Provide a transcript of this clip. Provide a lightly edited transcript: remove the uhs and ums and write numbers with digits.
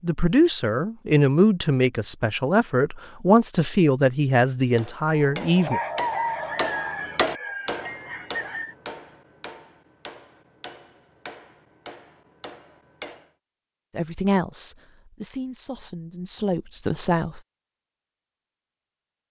The producer, in a mood to make a special effort, wants to feel that he has the entire evening. Everything else, the scene softened and sloped to the south.